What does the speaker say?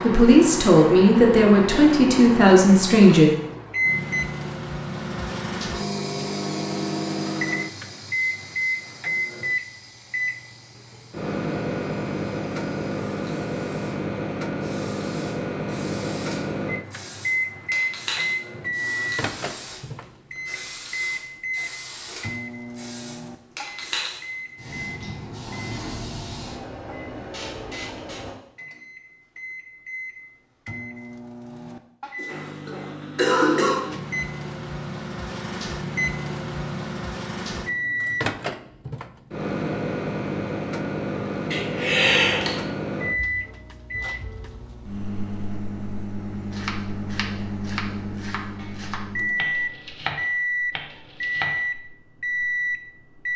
The police told me that there were 22,000 strangers.